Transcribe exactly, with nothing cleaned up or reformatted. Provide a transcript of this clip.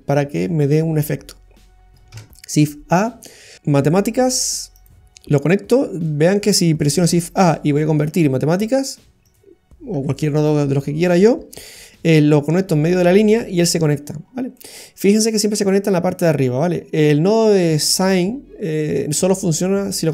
para que me dé un efecto. Shift A, matemáticas, lo conecto. Vean que si presiono Shift A y voy a convertir en matemáticas, o cualquier nodo de los que quiera yo, eh, lo conecto en medio de la línea y él se conecta, ¿vale? Fíjense que siempre se conecta en la parte de arriba, ¿vale? El nodo de Sine eh, solo funciona si lo